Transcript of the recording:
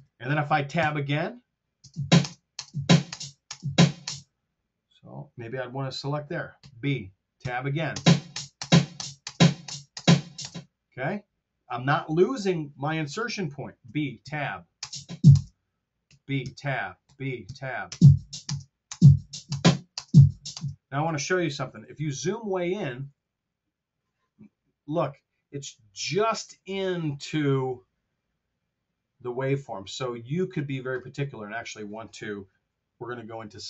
And then if I tab again, so maybe I'd want to select there, B, tab again. Okay, I'm not losing my insertion point. B, tab, B, tab, B, tab. Now I want to show you something. If you zoom way in, look, it's just into the waveform. So you could be very particular and actually want to, we're going to go into